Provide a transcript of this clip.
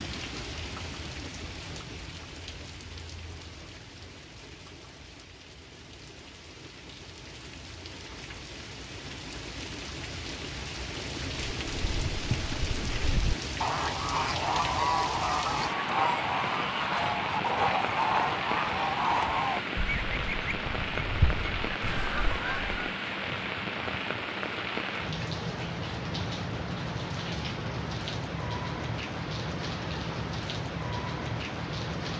(no speech)